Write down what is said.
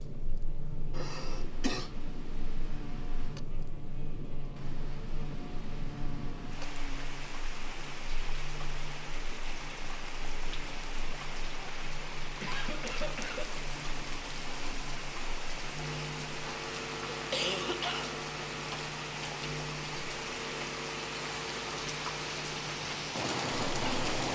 (no speech)